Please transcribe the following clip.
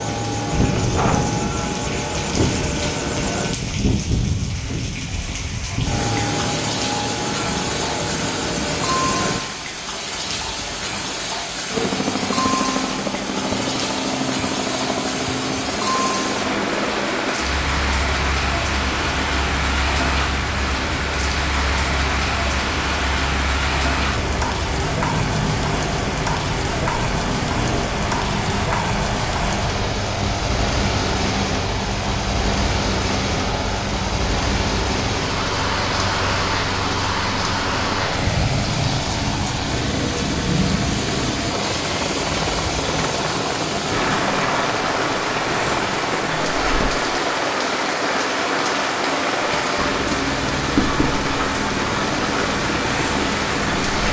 (no speech)